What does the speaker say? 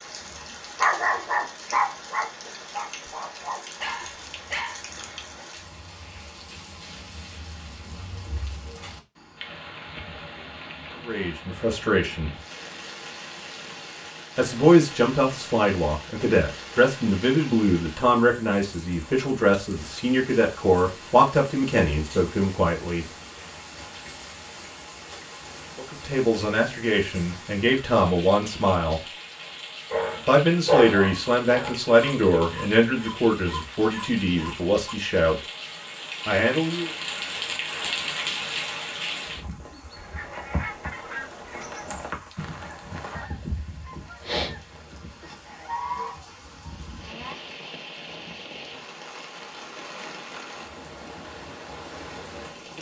Rage and frustration. As the boys jumped off the slidewalk, a cadet, dressed in the vivid blue that Tom recognized as the official dress of the Senior Cadet Corps, walked up to McKenny and spoke to him quietly. Book of Tables on Astrogation, and gave Tom a wan smile. 5 minutes later, he slammed back the sliding door and entered the quarters of 42D with a lusty shout. I handle you?